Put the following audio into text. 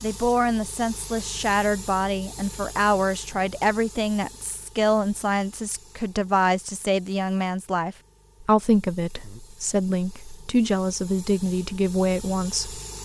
They bore in the senseless, shattered body, and for hours tried everything that skill and sciences could devise to save the young man's life. "I'll think of it," said Link, too jealous of his dignity to give way at once.